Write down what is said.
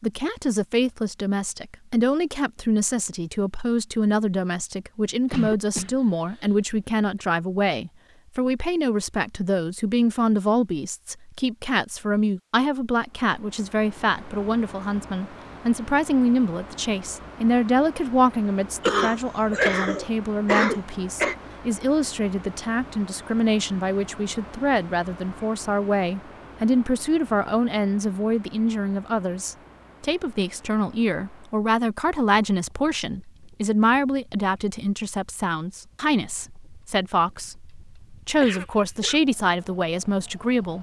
The cat is a faithless domestic, and only kept through necessity to oppose to another domestic which incommodes us still more, and which we cannot drive away. For we pay no respect to those who, being fond of all beasts, keep cats for amuse. I have a black cat which is very fat, but a wonderful huntsman, and surprisingly nimble at the chase. In their delicate walking amidst the fragile articles on a table or mantelpiece is illustrated the tact and discrimination by which we should thread rather than force our way, and in pursuit of our own ends avoid the injuring of others. Tape of the external ear, or rather cartilaginous portion, is admirably adapted to intercept sounds. "Highness," said Fawkes, chose, of course, the shady side of the way as most agreeable.